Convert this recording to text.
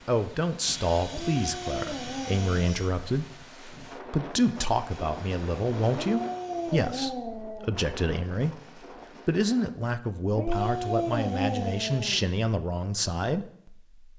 Oh, don't stall, please, Clara, Amory interrupted. But do talk about me a little, won't you? Yes, objected Amory. But isn't it lack of willpower to let my imagination shinny on the wrong side?